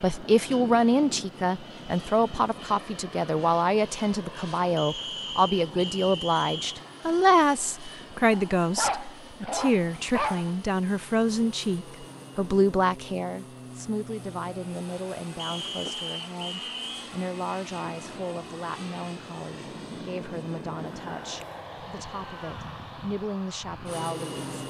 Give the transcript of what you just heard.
But if you'll run in, chica, and throw a pot of coffee together while I attend to the caballo, I'll be a good deal obliged." "Alas!" cried the ghost, a tear trickling down her frozen cheek. Her blue-black hair, smoothly divided in the middle and down close to her head, and her large eyes full of the Latin melancholy, gave her the Madonna touch. At the top of it, nibbling the chaparral leaves,